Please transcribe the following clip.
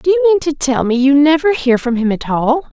Do you mean to tell me you never hear from him at all?